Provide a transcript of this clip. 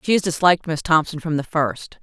She has disliked Miss Thompson from the first.